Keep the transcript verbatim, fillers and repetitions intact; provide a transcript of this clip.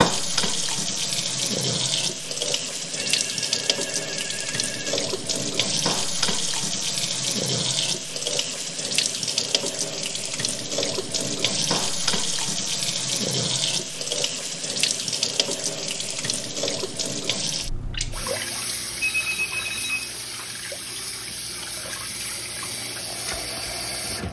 (no speech)